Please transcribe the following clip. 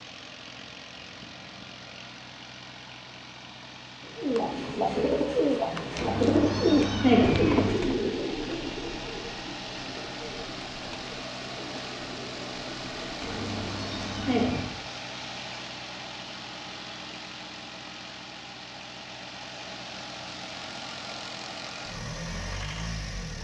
(no speech)